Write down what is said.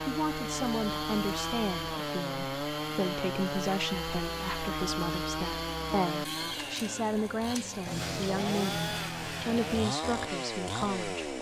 He wanted someone to understand the feeling that had taken possession of him after his mother's death. Then, she sat in the grandstand with a young man, one of the instructors from the college.